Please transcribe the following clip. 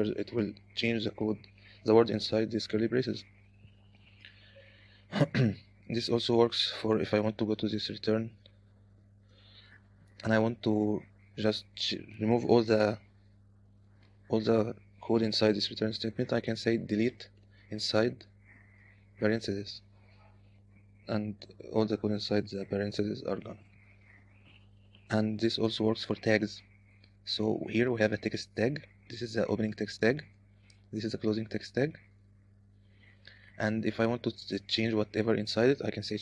it will change the word inside these curly braces. This also works for if I want to go to this return and I want to just remove all the code inside this return statement. I can say delete inside parentheses, and all the code inside the parentheses are gone. And this also works for tags. So here we have a text tag. This is the opening text tag, this is the closing text tag, and if I want to change whatever inside it, I can say